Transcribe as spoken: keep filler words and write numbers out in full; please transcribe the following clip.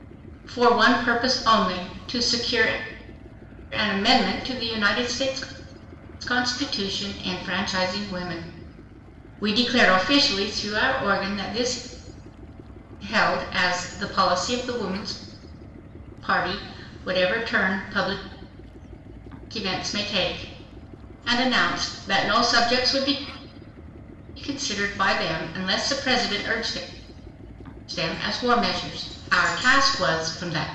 for one purpose only, to secure an amendment to the United States Constitution enfranchising women. We declare officially through our organ that this held as the policy of the Women's Party, whatever turn public events may take, and announced that no subjects would be considered by them unless the President urged them as war measures. Our task was, from that